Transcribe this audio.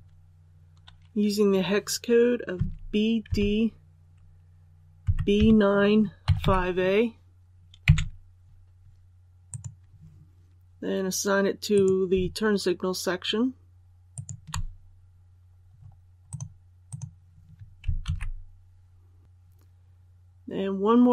using the hex code of BD-B95A. Then assign it to the turn signal section. And one more